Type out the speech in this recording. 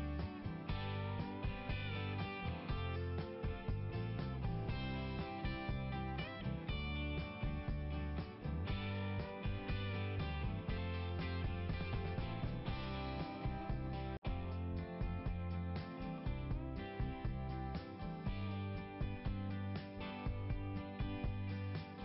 (no speech)